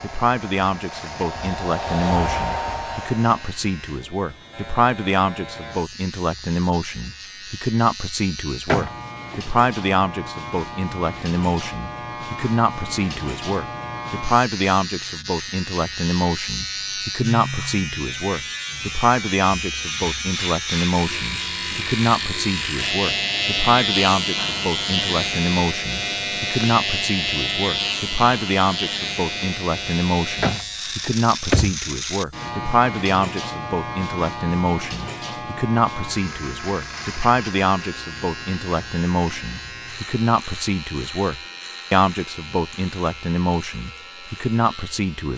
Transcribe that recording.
Deprived of the objects of both intellect and emotion, he could not proceed to his work. Deprived of the objects of both intellect and emotion, he could not proceed to his work. Deprived of the objects of both intellect and emotion, he could not proceed to his work. Deprived of the objects of both intellect and emotion, he could not proceed to his work. Deprived of the objects of both intellect and emotion, he could not proceed to his work. Deprived of the objects of both intellect and emotion, he could not proceed to his work. Deprived of the objects of both intellect and emotion, he could not proceed to his work. Deprived of the objects of both intellect and emotion, he could not proceed to his work. Deprived of the objects of both intellect and emotion, he could not proceed to his work. The objects of both intellect and emotion, he could not proceed to his